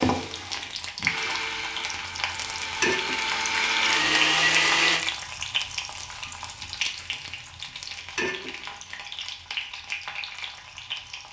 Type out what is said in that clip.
(no speech)